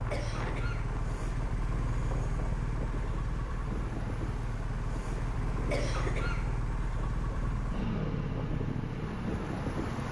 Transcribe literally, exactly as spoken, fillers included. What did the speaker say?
(no speech)